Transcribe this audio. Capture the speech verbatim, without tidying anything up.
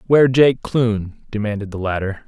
"Where Jake Clune?" demanded the latter.